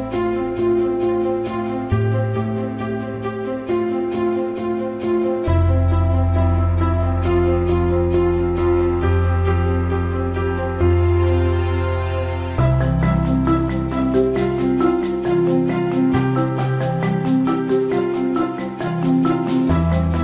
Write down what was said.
(no speech)